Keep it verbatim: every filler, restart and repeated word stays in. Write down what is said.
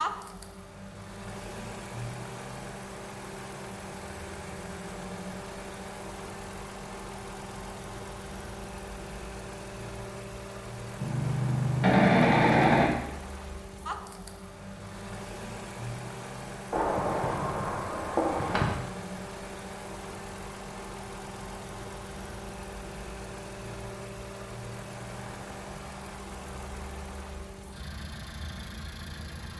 (no speech)